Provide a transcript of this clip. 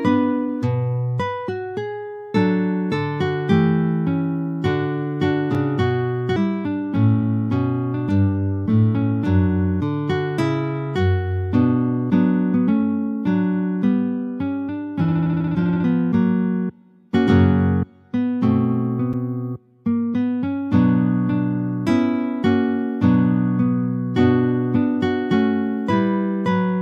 (no speech)